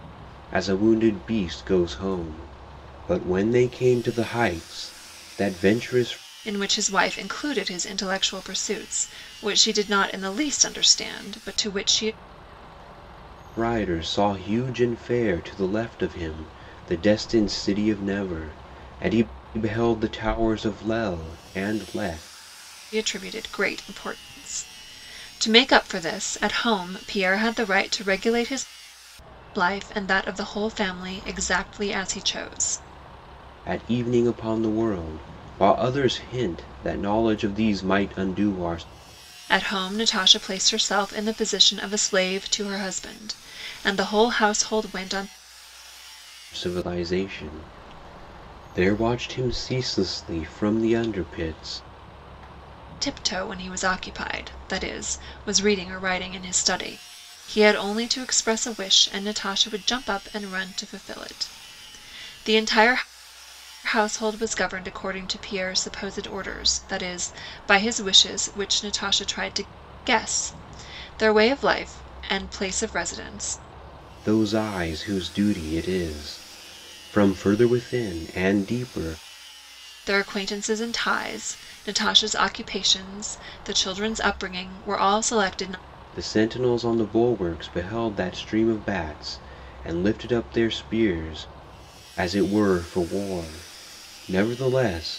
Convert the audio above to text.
as a wounded beast goes home. But when they came to the heights, that venturous in which his wife included his intellectual pursuits, which she did not in the least understand, but to which she rider saw huge and fair to the left of him the destined city of Never, and he beheld the towers of Lel and Lech. He attributed great importance. To make up for this, at home Pierre had the right to regulate his life and that of the whole family exactly as he chose. At evening upon the world, while others hint that knowledge of these might undo our... At home Natasha placed herself in the position of a slave to her husband, and the whole household went on civilization. There watched him ceaselessly from the underpits, tiptoe when he was occupied, that is, was reading or writing in his study. He had only to express a wish, and Natasha would jump up and run to fulfill it. The entire household was governed according to Pierre's supposed orders, that is, by his wishes, which Natasha tried to guess. Their way of life and place of residence, those eyes whose duty it is, from further within and deeper, their acquaintances and ties, Natasha's occupations, the children's upbringing, were all selected. The sentinels on the bulwarks beheld that stream of bats, and lifted up their spears, as it were for war. Nevertheless,